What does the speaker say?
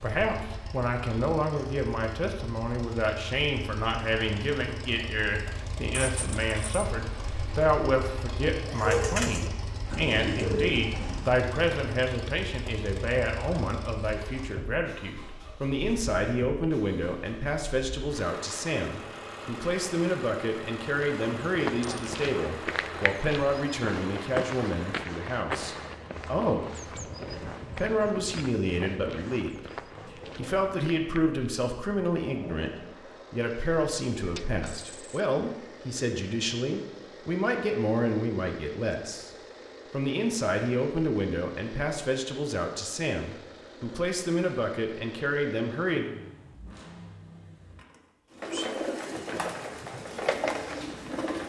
Perhaps when I can no longer give my testimony without shame for not having given it ere the innocent man suffered, thou wilt forget my claim. And, indeed, thy present hesitation is a bad omen of thy future gratitude. From the inside he opened a window and passed vegetables out to Sam, who placed them in a bucket and carried them hurriedly to the stable, while Penrod returned in a casual manner through the house. Oh! Penrod was humiliated but relieved. He felt that he had proved himself criminally ignorant, yet a peril seemed to have passed. Well, he said judicially, we might get more and we might get less. From the inside he opened a window and passed vegetables out to Sam, who placed them in a bucket and carried them hurriedly.